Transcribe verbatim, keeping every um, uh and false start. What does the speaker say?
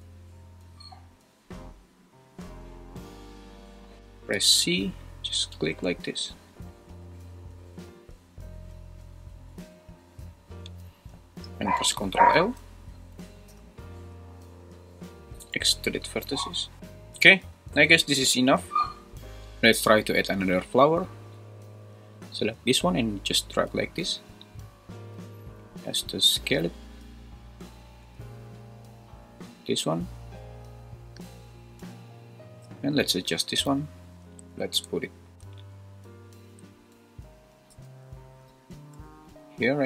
Press C, just click like this. And press Control L. Extrude vertices. Okay, I guess this is enough. Let's try to add another flower. Select this one and just drag like this. As to scale it. This one. And let's adjust this one. Let's put it here.